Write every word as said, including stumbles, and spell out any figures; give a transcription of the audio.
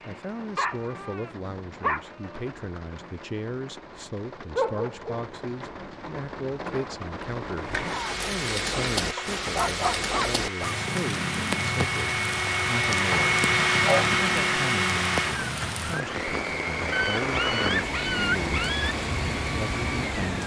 I found a store full of loungers who patronized the chairs, soap and starch boxes, mackerel kits and counters, and was selling a circle of always food and circle. Nothing more. I got commented.